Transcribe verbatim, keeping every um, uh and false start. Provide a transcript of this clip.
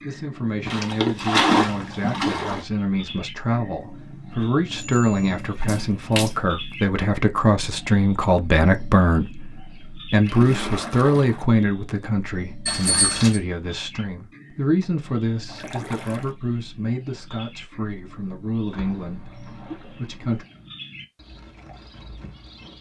This information enabled you to know exactly how his enemies must travel. To reach Stirling after passing Falkirk, they would have to cross a stream called Bannock Burn, and Bruce was thoroughly acquainted with the country and the vicinity of this stream. The reason for this is that Robert Bruce made the Scots free from the rule of England, which country